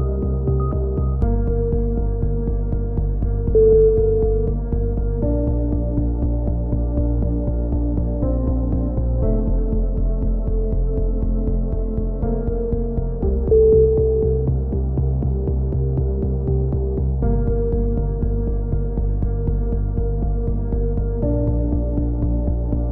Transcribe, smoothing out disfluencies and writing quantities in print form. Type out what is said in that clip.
(no speech)